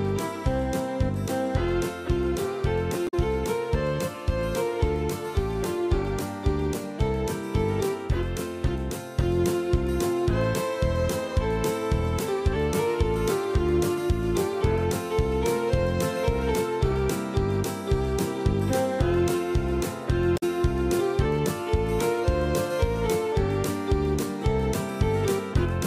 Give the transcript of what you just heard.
(no speech)